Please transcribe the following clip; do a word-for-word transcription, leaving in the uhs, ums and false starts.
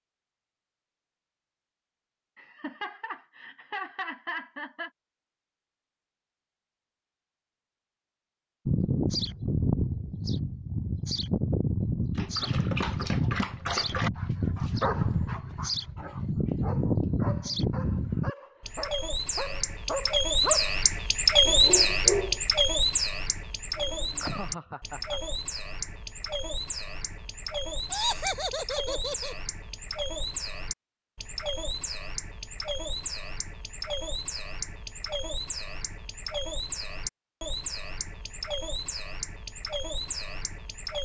(no speech)